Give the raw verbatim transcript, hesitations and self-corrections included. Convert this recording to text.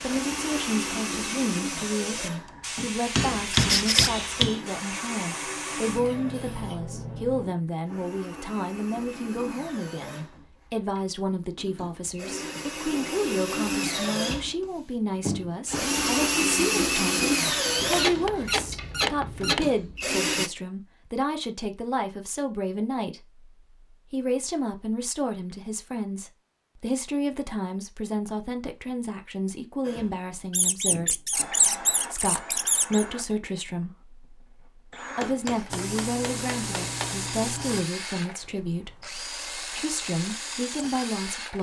The meditations caused his dreams to reopen. He fled fast in this sad state let him try. They bore him to the palace. Kill them then while we have time, and then we can go home again, advised one of the chief officers. If Queen Cujo conquers tomorrow, she won't be nice to us, and if the Susan conquers, it'll be worse. God forbid, said Tristram, that I should take the life of so brave a knight. He raised him up and restored him to his friends. The history of the times presents authentic transactions equally embarrassing and absurd. Scott, note to Sir Tristram. Of his nephew he readily granted it, was thus delivered from its tribute. Tristram, weakened by loss of blood,